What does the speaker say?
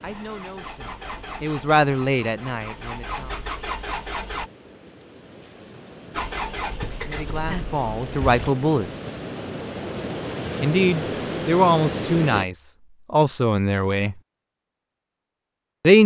I'd no notion. It was rather late at night when the top hit a glass ball with a rifle bullet. Indeed, they were almost too nice, also in their way.